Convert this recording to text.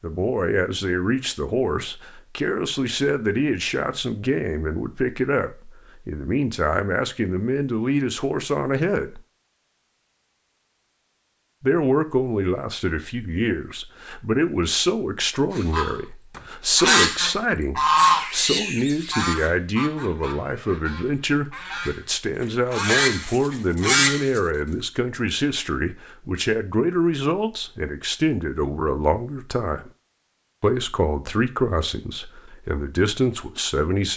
The boy, as they reached the horse, carelessly said that he had shot some game and would pick it up, in the meantime asking the men to lead his horse on ahead. Their work only lasted a few years, but it was so extraordinary, so exciting, so near to the ideal of a life of adventure that it stands out more important than many an era in this country's history which had greater results and extended over a longer time. A place called Three Crossings, and the distance was 76